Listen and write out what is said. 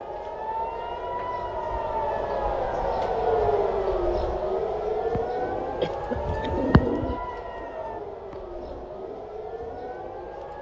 (no speech)